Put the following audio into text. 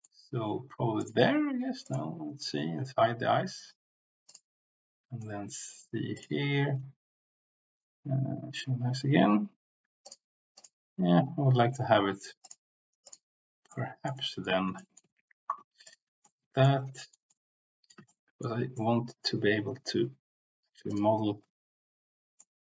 So probably there, I guess. Now let's see, let's hide the eyes. And then see here. Show this again. Yeah, I would like to have it perhaps then that, but I want to be able to model